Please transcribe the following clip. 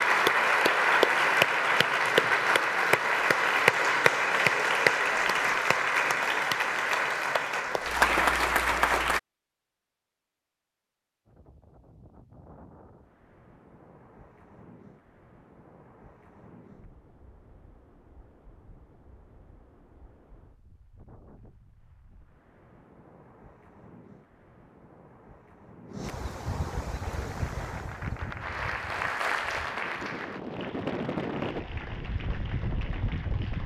(no speech)